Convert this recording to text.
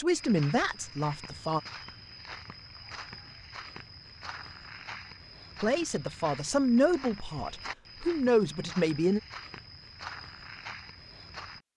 wisdom in that, laughed the father. Play, said the father, some noble part. Who knows but it may be in...